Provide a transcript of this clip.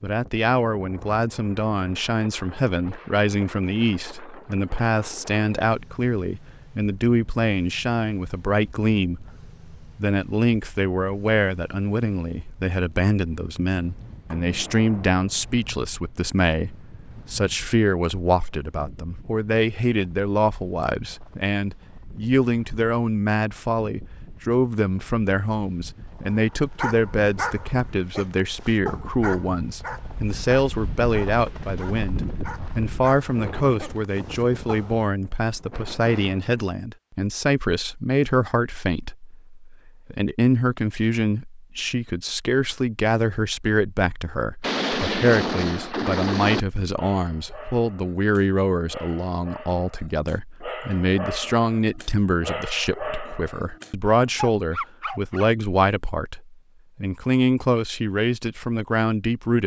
But at the hour when gladsome dawn shines from heaven, rising from the east, and the paths stand out clearly, and the dewy plains shine with a bright gleam, then at length they were aware that unwittingly they had abandoned those men, and they streamed down speechless with dismay. Such fear was wafted about them, for they hated their lawful wives, and, yielding to their own mad folly, drove them from their homes, and they took to their beds the captives of their spear, cruel ones. And the sails were bellied out by the wind, and far from the coast were they joyfully borne past the Posideian headland, and Cyprus made her heart faint, and in her confusion she could scarcely gather her spirit back to her. But Heracles, by the might of his arms, pulled the weary rowers along all together, and made the strong-knit timbers of the ship to quiver. His broad shoulder, with legs wide apart, and clinging close he raised it from the ground deep-rooted,